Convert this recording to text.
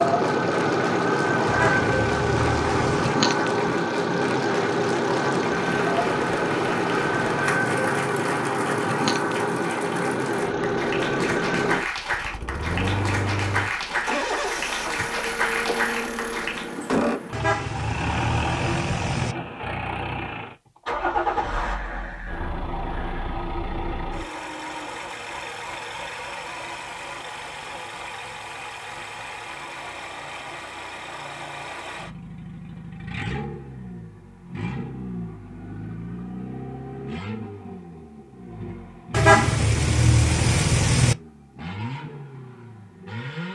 (no speech)